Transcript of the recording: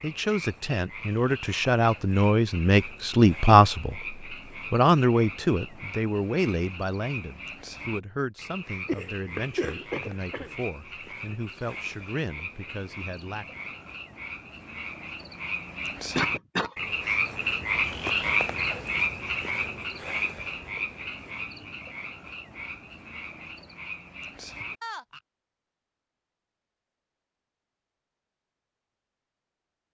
They chose a tent in order to shut out the noise and make sleep possible. But on their way to it, they were waylaid by Langdon, who had heard something of their adventure the night before, and who felt chagrin because he had lacked.